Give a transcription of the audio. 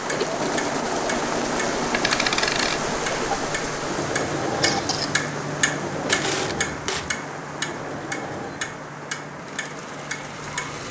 (no speech)